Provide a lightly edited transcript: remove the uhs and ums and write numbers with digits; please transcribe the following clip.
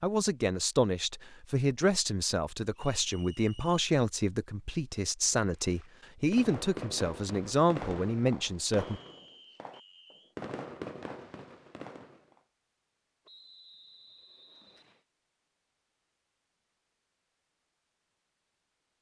I was again astonished, for he addressed himself to the question with the impartiality of the completest sanity. He even took himself as an example when he mentioned certain...